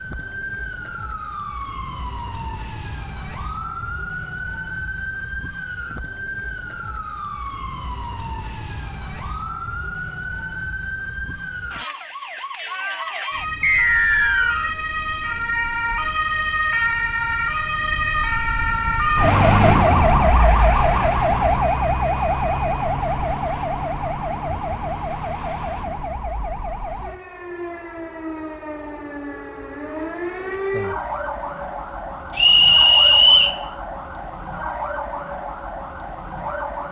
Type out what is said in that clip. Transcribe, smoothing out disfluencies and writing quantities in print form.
Sim.